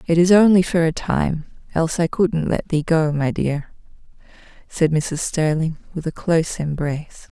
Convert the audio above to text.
"It is only for a time, else I couldn't let thee go, my dear," said Mrs. Sterling with a close embrace.